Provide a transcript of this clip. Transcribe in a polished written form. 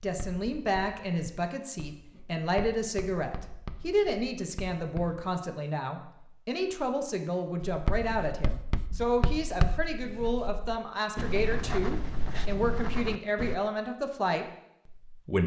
Destin leaned back in his bucket seat and lighted a cigarette. He didn't need to scan the board constantly now. Any trouble signal would jump right out at him. So he's a pretty good rule of thumb astrogator too, and we're computing every element of the flight.